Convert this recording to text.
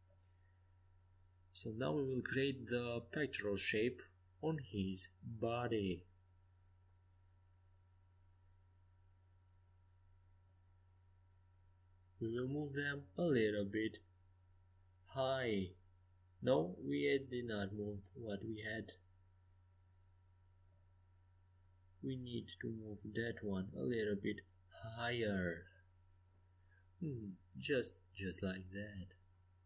So now we will create the pectoral shape on his body. We will move them a little bit high. No, we did not move what we had. We need to move that one a little bit higher. Just like that.